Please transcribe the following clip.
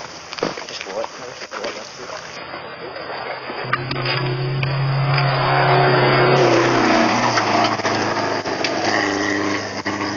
(no speech)